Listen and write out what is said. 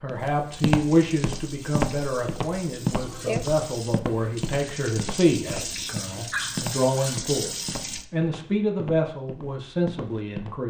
Perhaps he wishes to become better acquainted with the vessel before he takes her to sea, added the colonel, drawing full. And the speed of the vessel was sensibly increased.